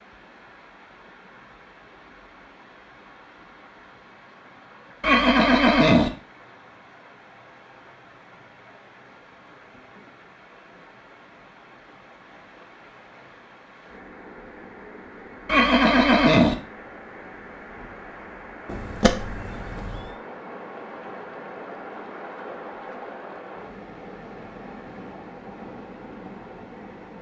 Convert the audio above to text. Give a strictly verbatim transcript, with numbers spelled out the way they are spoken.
(no speech)